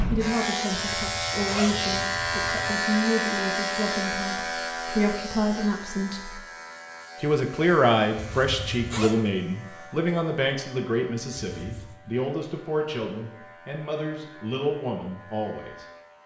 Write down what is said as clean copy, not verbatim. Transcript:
He did not attempt to touch or reassure, but stepped off immediately as his jogging pad, preoccupied and absent. She was a clear-eyed, fresh-cheeked little maiden, living on the banks of the great Mississippi, the oldest of 4 children, and mother's little woman always.